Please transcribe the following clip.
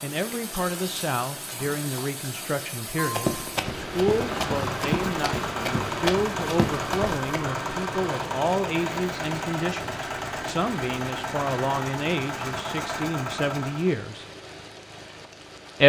In every part of the South during the Reconstruction period, schools, both day and night, were filled to overflowing with people of all ages and conditions, some being as far along in age as 60 and 70 years.